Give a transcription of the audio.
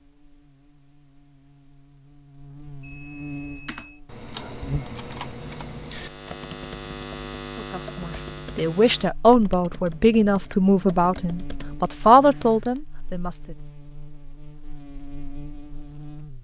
They wished their own boat were big enough to move about in, but father told them they must sit